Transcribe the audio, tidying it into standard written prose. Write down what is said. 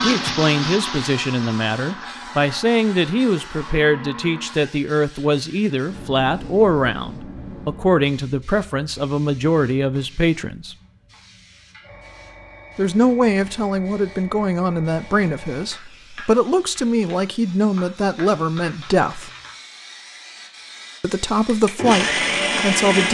He explained his position in the matter by saying that he was prepared to teach that the Earth was either flat or round, according to the preference of a majority of his patrons. There's no way of telling what had been going on in that brain of his, but it looks to me like he'd known that that lever meant death. At the top of the flight, and saw the